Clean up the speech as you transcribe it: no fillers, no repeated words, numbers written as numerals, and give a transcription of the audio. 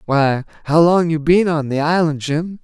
Why, how long you been on the island, Jim?